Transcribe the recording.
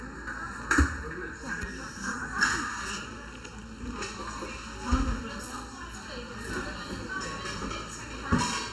(no speech)